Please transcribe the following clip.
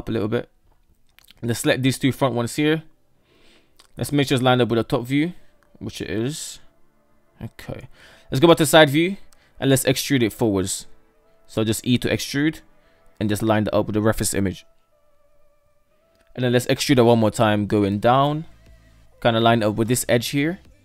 a little bit. Let's select these two front ones here. Let's make sure it's lined up with the top view, which it is. Okay, let's go back to side view and let's extrude it forwards. So just E to extrude and just line that up with the reference image. And then let's extrude it one more time, going down, kind of line up with this edge here.